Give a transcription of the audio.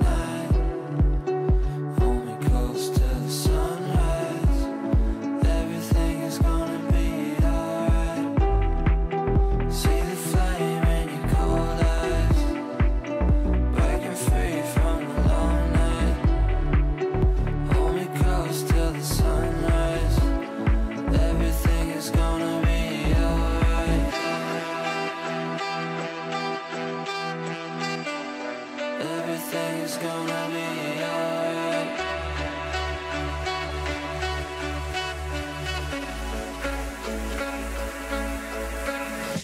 Everything's gonna be alright.